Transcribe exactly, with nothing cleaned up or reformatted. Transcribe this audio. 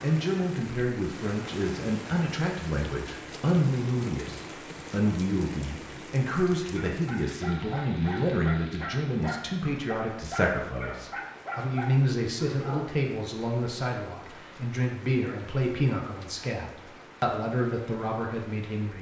And German compared with French is an unattractive language, unmelodious, unwieldy, and cursed with a hideous and blinding lettering that the German is too patriotic to sacrifice. Of evenings they sit at little tables along the sidewalk and drink beer and play pinochle and scat. That letter that the robber had made angry.